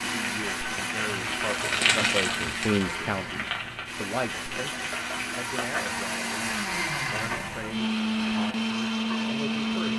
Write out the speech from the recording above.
Queens County. The white state. I've been out of that.